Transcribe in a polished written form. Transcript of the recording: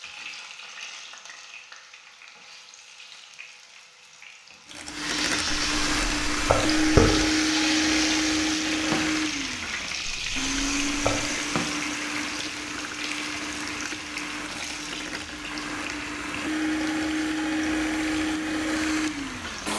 (no speech)